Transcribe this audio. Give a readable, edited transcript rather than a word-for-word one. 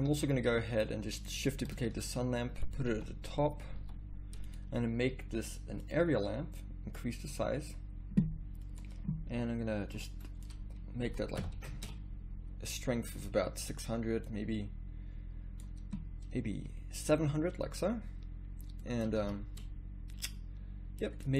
I'm also going to go ahead and just shift duplicate the sun lamp, put it at the top, and make this an area lamp, increase the size, and I'm going to just make that like a strength of about 600, maybe 700, like so. And yep, maybe